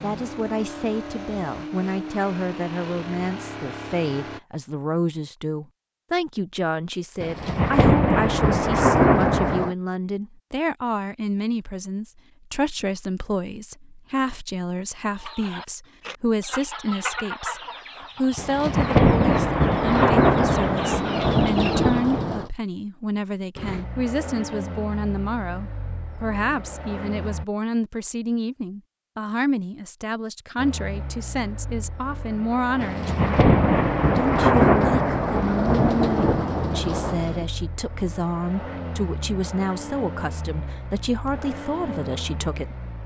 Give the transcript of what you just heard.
That is what I say to Belle when I tell her that her romance will fade as the roses do. "Thank you, John," she said. "I hope I shall see so much of you in London." There are in many prisons treacherous employees, half jailers, half thieves, who assist in escapes, who sell to the police an unfaithful service, and turn a penny whenever they can. Resistance was born on the morrow. Perhaps even it was born on the preceding evening. A harmony established contrary to sense is often more honored than war. "Don't you like the moon?" she said as she took his arm, to which he was now so accustomed that she hardly thought of it as she took it.